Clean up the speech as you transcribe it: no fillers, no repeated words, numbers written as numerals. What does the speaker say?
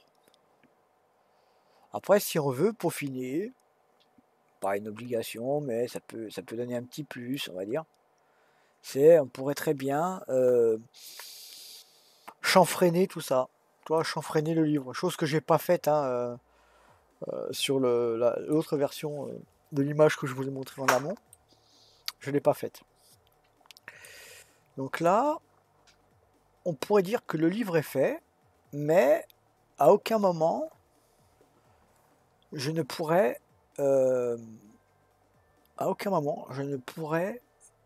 Après, si on veut peaufiner, pas une obligation, mais ça peut donner un petit plus, on va dire. On pourrait très bien chanfreiner tout ça. Toi, chanfreiner le livre, chose que j'ai pas faite hein, sur l'autre version de l'image que je vous ai montré en amont. Je l'ai pas faite. Donc là, on pourrait dire que le livre est fait, mais à aucun moment je ne pourrais